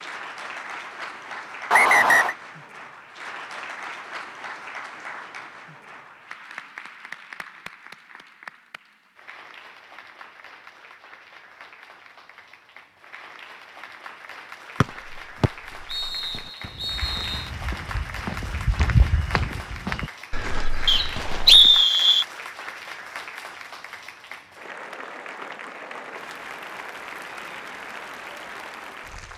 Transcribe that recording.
(no speech)